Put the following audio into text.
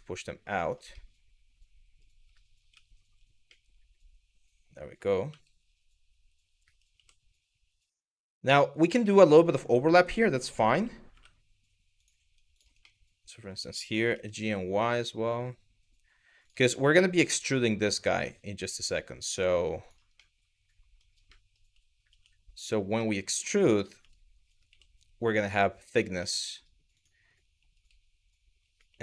push them out. There we go. Now we can do a little bit of overlap here. That's fine. So for instance, here a G and Y as well, because we're going to be extruding this guy in just a second. So when we extrude, we're going to have thickness